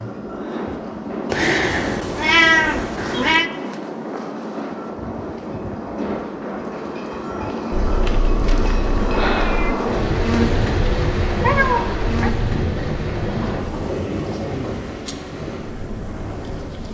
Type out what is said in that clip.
(no speech)